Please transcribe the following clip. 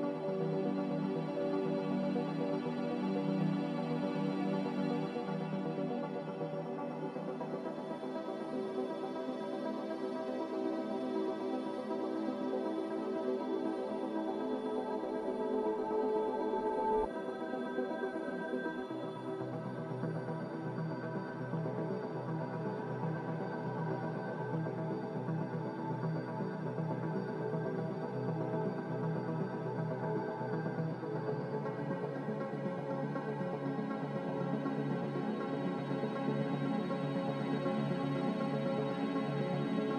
(no speech)